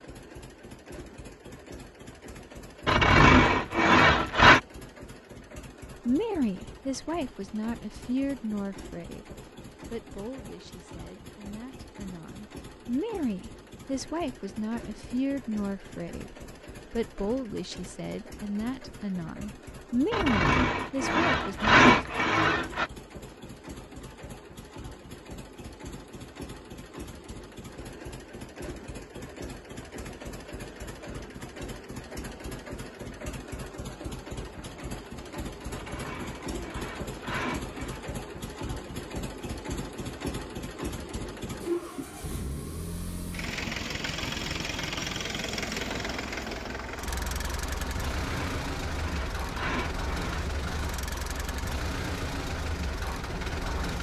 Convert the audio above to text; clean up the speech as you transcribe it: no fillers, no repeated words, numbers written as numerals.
Mary, his wife, was not afeard nor afraid, but boldly she said, and that anon. Mary, his wife, was not afeard nor afraid, but boldly she said, and that anon. Mary, his wife, was not afraid.